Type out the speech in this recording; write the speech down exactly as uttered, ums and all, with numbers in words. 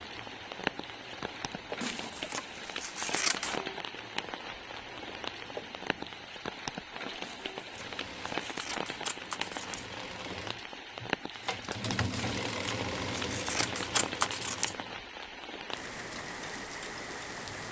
(no speech)